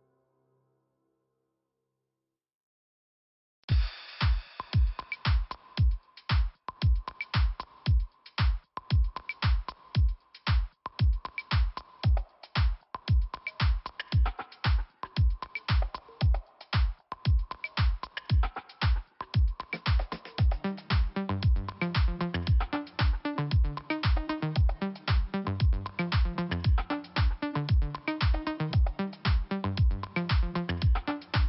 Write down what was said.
(no speech)